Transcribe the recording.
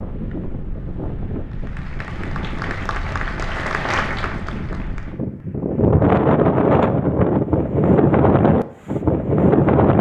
(no speech)